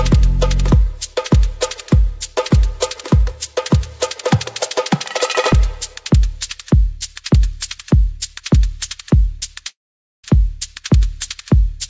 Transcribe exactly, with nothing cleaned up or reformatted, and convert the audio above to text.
(no speech)